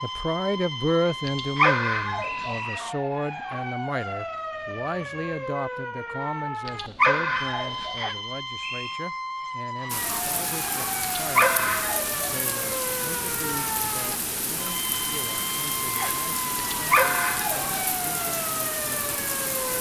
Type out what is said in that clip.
The pride of birth and dominion of the sword and the mitre wisely adopted the Commons as the third branch of the legislature, and in the fabric of society they were introduced about the same year into the